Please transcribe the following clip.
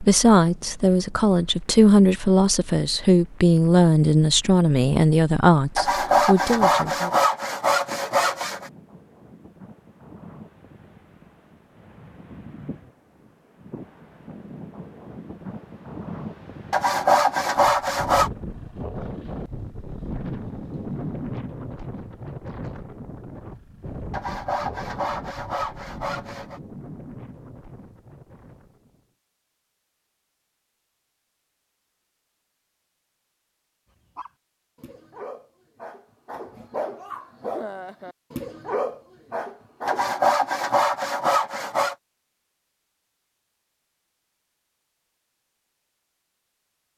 Besides, there was a college of 200 philosophers who, being learned in astronomy and the other arts, were diligent.